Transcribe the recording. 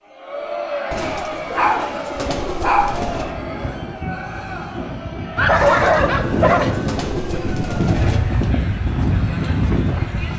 (no speech)